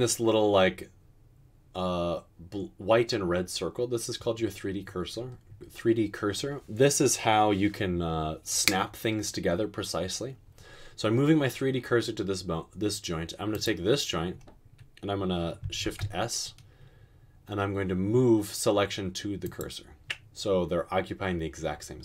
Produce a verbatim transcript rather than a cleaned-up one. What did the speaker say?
this little like uh, white and red circle. This is called your three D cursor. three D cursor. This is how you can uh, snap things together precisely. So I'm moving my three D cursor to this this joint. I'm going to take this joint and I'm going to shift S and I'm going to move selection to the cursor. So they're occupying the exact same